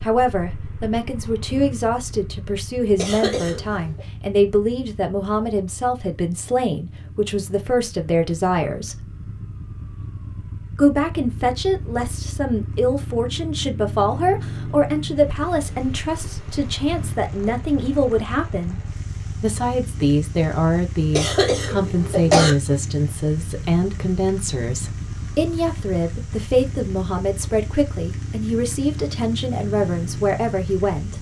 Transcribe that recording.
However, the Meccans were too exhausted to pursue his men for a time, and they believed that Muhammad himself had been slain, which was the first of their desires. Go back and fetch it, lest some ill fortune should befall her, or enter the palace and trust to chance that nothing evil would happen. Besides these, there are the compensating resistances and condensers. In Yathrib, the faith of Muhammad spread quickly, and he received attention and reverence wherever he went.